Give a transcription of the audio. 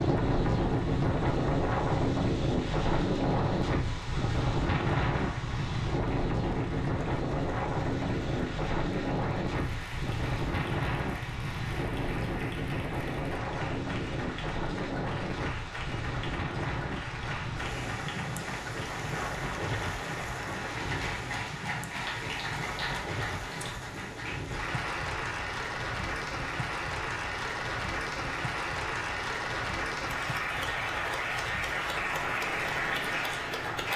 (no speech)